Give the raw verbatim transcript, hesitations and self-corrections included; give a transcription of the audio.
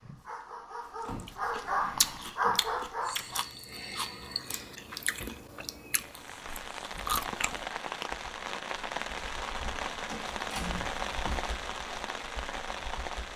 (no speech)